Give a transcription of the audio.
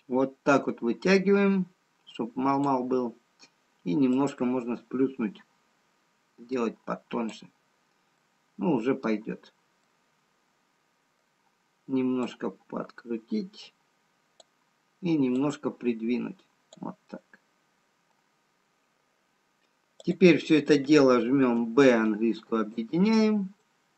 Вот так вот вытягиваем, чтобы мал-мал был. И немножко можно сплюснуть, сделать потоньше. Ну, уже пойдет. Немножко подкрутить и немножко придвинуть. Вот так. Теперь все это дело жмем B английскую, объединяем.